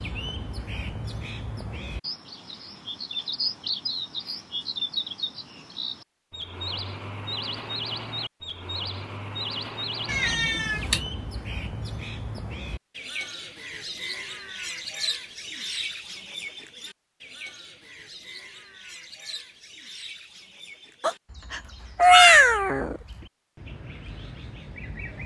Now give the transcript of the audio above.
(no speech)